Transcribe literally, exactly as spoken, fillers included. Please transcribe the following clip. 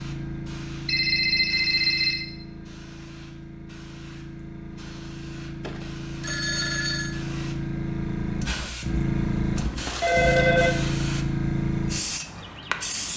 (no speech)